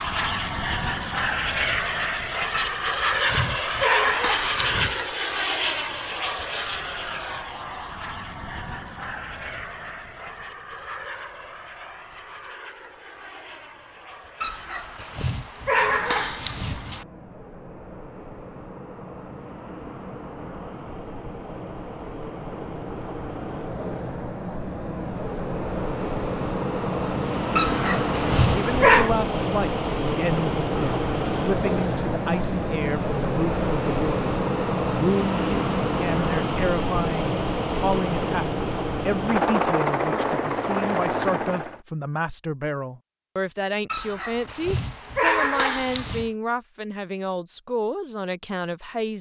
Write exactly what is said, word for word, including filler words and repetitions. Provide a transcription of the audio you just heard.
Last flights in the ends of earth, slipping into the icy air from the roof of the world. Moon cubes began their terrifying, appalling attack, every detail of which could be seen by Sarka from the master barrel. Or if that ain't to your fancy, some of my hands being rough and having old scores on account of haze